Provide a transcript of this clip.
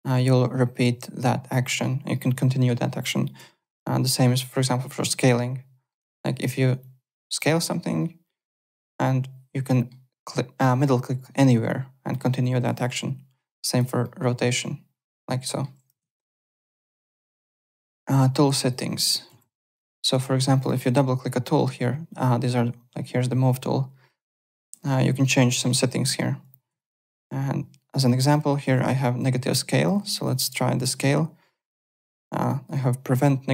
you'll repeat that action. You can continue that action. The same is, for example, for scaling. Like if you scale something, and you can middle click anywhere and continue that action. Same for rotation, like so. Tool settings. So for example, if you double click a tool here, these are like, here's the move tool. You can change some settings here. And as an example here, I have negative scale. So let's try the scale. I have prevent